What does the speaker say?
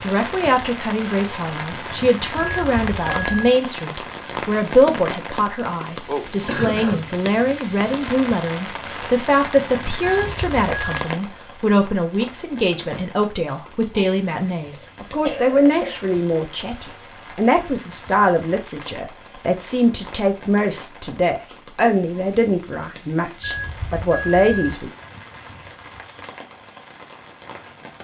Directly after cutting Gray's Harlow, she had turned her roundabout into Main Street, where a billboard had caught her eye, displaying in glaring red and blue lettering the fact that the Peerless Dramatic Company would open a week's engagement in Oakdale with daily matinees. Of course, they were naturally more chatty, and that was the style of literature that seemed to take most today. Only they didn't write much, but what ladies would